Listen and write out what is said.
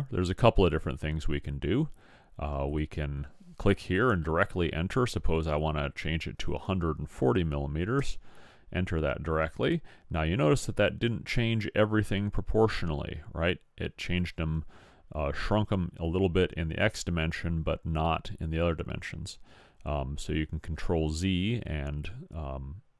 there's a couple of different things we can do. We can click here and directly enter. Suppose I want to change it to 140 millimeters. Enter that directly. Now you notice that that didn't change everything proportionally, right? It changed them, shrunk them a little bit in the X dimension, but not in the other dimensions. So you can Control Z and